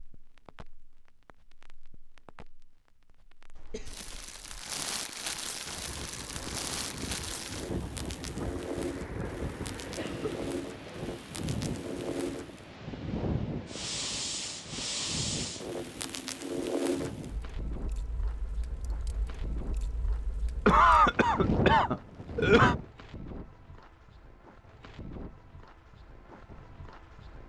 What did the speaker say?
(no speech)